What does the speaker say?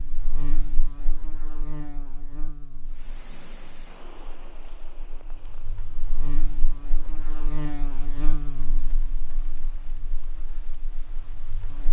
(no speech)